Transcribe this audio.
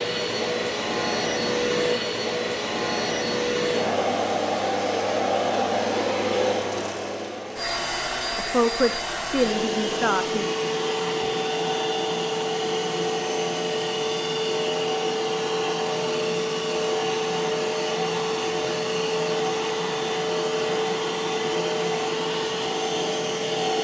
A full quick feeling gives me start.